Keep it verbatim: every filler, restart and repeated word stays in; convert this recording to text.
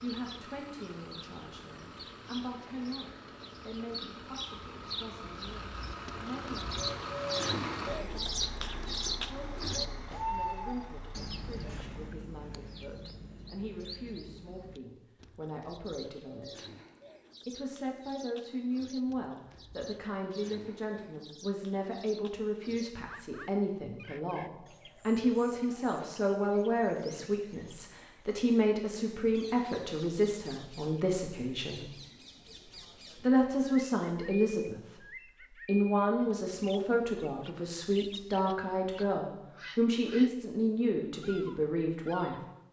You have twenty in your charge then, and but ten more. They may be possibly a dozen or more. Many of them are together. Told Clement that never whimpered that Privet would be light-of-foot, and he refused morphine when I operated on it. It was said by those who knew him well that the kindly little gentleman was never able to refuse Patsy anything for long, and he was himself so well aware of this weakness that he made a supreme effort to resist her on this occasion. The letters were signed Elizabeth. In one was a small photograph of a sweet, dark-eyed girl, whom she instantly knew to be the bereaved wife.